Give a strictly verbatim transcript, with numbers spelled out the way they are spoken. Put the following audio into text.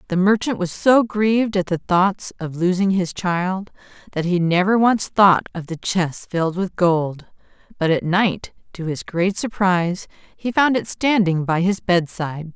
The merchant was so grieved at the thoughts of losing his child that he never once thought of the chest filled with gold. But at night, to his great surprise, he found it standing by his bedside.